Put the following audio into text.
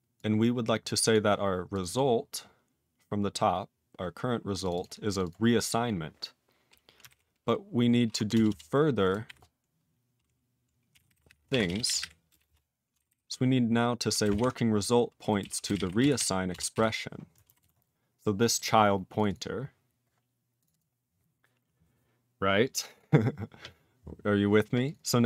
And we would like to say that our result from the top, our current result, is a reassignment. But we need to do further things. So we need now to say working result points to the reassign expression. So this child pointer, right? Are you with me? So